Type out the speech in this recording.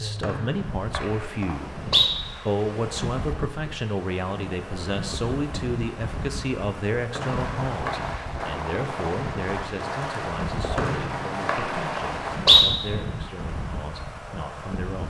of many parts or few. Owe whatsoever perfection or reality they possess solely to the efficacy of their external cause, and therefore their existence arises solely from the perfection of their external cause, not from their own.